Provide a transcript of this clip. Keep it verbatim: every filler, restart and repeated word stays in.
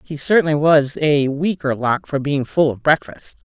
He certainly was a weaker lock for being full of breakfast.